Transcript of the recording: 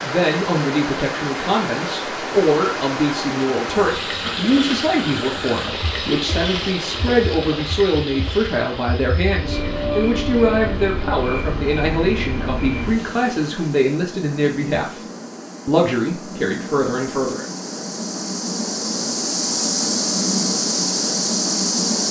Then, under the protection of convents, or of the seigneurial turf, new societies were formed, which silently spread over the soil made fertile by their hands, and which derived their power from the annihilation of the free classes whom they enlisted in their behalf. Luxury carried further and further.